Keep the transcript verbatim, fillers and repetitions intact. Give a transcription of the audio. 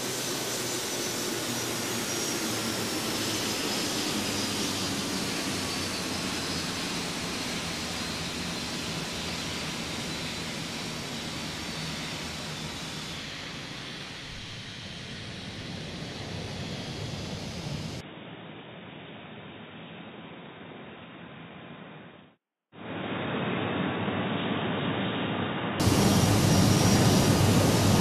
(no speech)